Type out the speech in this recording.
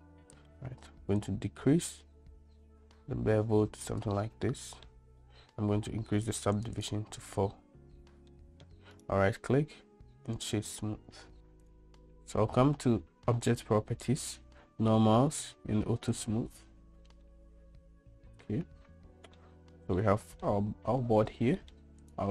Right, I'm going to decrease the bevel to something like this. I'm going to increase the subdivision to 4. All right, click and shade smooth. So I'll come to object properties, normals, and auto smooth. Okay, so we have our board here.